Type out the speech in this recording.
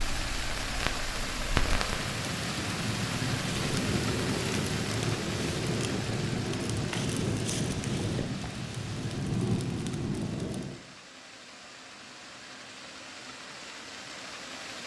(no speech)